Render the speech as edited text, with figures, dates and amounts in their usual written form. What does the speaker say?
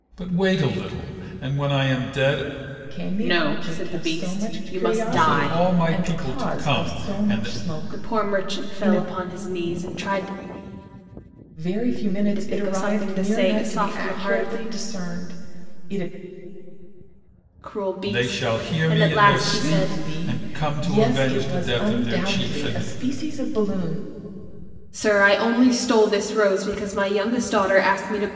But wait a little, and when I am dead... No, said the beast, you must die. All my people to come, and the poor merchant fell upon his knees and tried to... Very few minutes it arrived to say to soften the heart of the discerned. Cruel beast. They shall hear me in their sleep and come to avenge the death of their chief. A species of balloon. Sir, I only stole this rose because my youngest daughter asked me to